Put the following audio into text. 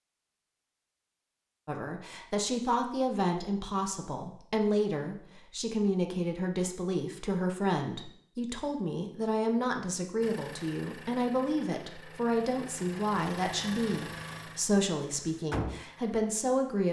However, that she thought the event impossible, and later she communicated her disbelief to her friend. "You told me that I am not disagreeable to you, and I believe it, for I don't see why that should be." Socially speaking, had been so agreeable